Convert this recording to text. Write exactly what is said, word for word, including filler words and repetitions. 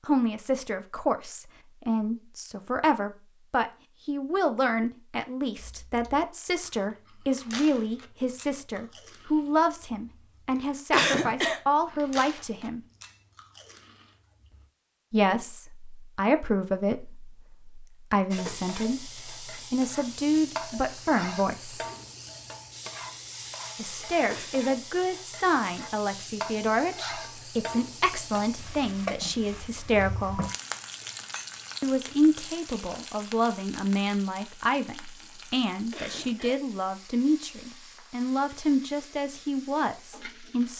only a sister, of course, and so for ever; but he will learn, at least, that that sister is really his sister, who loves him, and has sacrificed all her life to him." "Yes, I approve of it," Ivan assented, in a subdued but firm voice. "The stairs is a good sign, Alexey Fyodorovitch. It's an excellent thing that she is hysterical." She was incapable of loving a man like Ivan, and that she did love Dmítri, and loved him just as he was, in